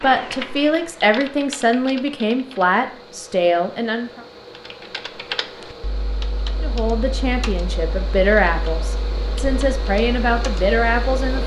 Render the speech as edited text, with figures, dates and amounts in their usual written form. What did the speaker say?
But to Felix, everything suddenly became flat, stale, and unprofitable. To hold the championship of bitter apples, since as praying about the bitter apples in the